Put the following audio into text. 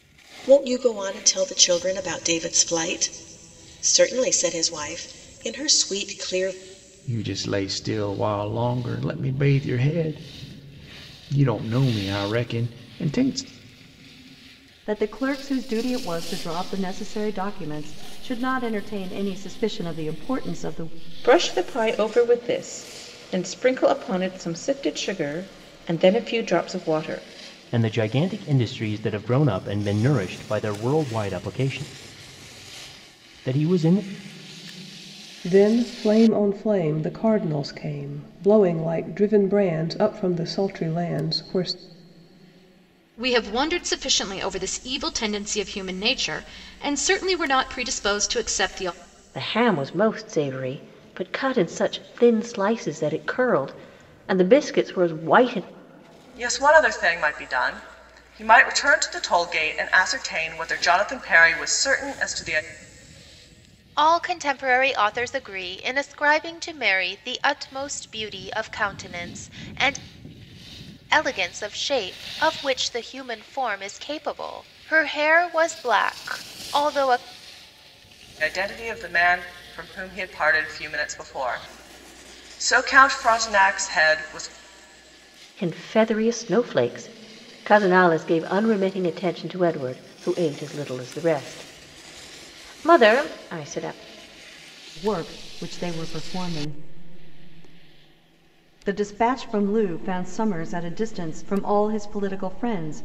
"Won't you go on and tell the children about David's flight?" "Certainly," said his wife, in her sweet, clear "You just lay still a while longer and let me bathe your head. You don't know me, I reckon, and tain't..." That the clerks whose duty it was to draw up the necessary documents should not entertain any suspicion of the importance of the... Brush the pie over with this, and sprinkle upon it some sifted sugar, and then a few drops of water. And the gigantic industries that have grown up and been nourished by their worldwide application. That he was in it. Then, flame on flame, the cardinals came, blowing like driven brands up from the sultry lands where... We have wondered sufficiently over this evil tendency of human nature, and certainly were not predisposed to accept the... The ham was most savory, but cut in such thin slices that it curled, and the biscuits were as white and... Yes, one other thing might be done. He might return to the toll gate and ascertain whether Jonathan Perry was certain as to the... All contemporary authors agree in ascribing to Mary the utmost beauty of countenance and elegance of shape of which the human form is capable. Her hair was black, although the identity of the man from whom he had parted a few minutes before. So Count Frontenac's head was... in featheriest snowflakes. Cousin Alice gave unremitting attention to Edward, who ate as little as the rest. "Mother," I said up, work which they were performing. The dispatch from Loo found Summers at a distance from all his political friends,